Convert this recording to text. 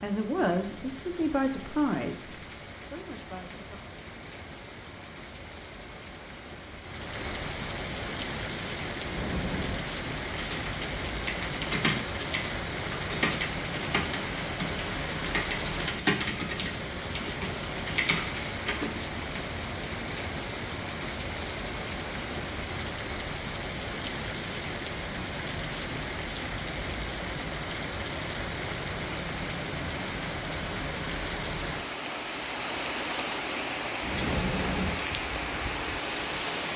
As it was, it took me by surprise. So much by surprise.